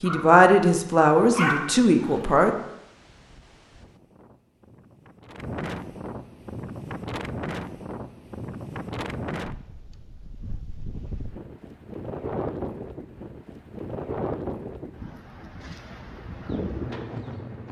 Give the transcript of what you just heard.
He divided his flowers into 2 equal parts.